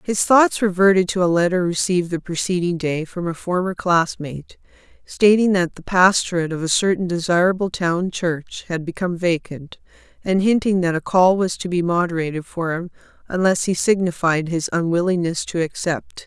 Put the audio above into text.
His thoughts reverted to a letter received the preceding day from a former classmate, stating that the pastorate of a certain desirable town church had become vacant, and hinting that a call was to be moderated for him unless he signified his unwillingness to accept.